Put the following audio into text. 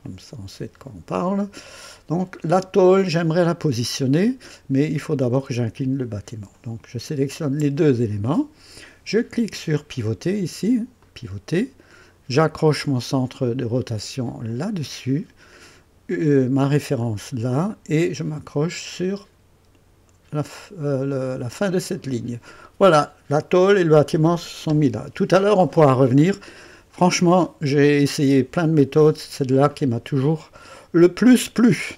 Comme ça, on sait de quoi on parle. Donc, la tôle, j'aimerais la positionner, mais il faut d'abord que j'incline le bâtiment. Donc, je sélectionne les deux éléments. Je clique sur pivoter ici, pivoter. J'accroche mon centre de rotation là-dessus, ma référence là, et je m'accroche sur la fin de cette ligne. Voilà, la tôle et le bâtiment sont mis là. Tout à l'heure, on pourra revenir. Franchement, j'ai essayé plein de méthodes, c'est celle-là qui m'a toujours le plus plu.